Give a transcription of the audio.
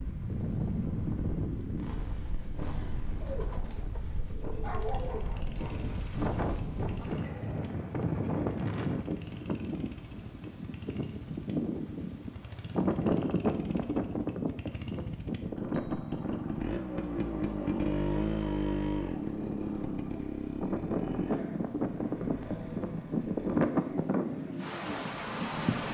(no speech)